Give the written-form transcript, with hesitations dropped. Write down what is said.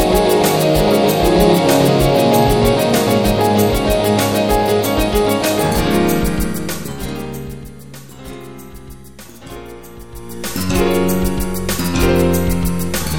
(no speech)